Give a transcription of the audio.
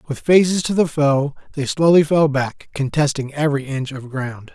With faces to the foe, they slowly fell back, contesting every inch of ground.